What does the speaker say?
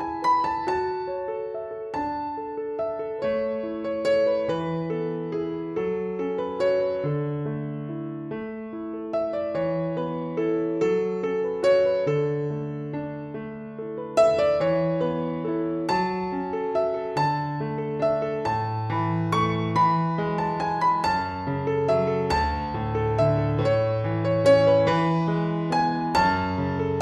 (no speech)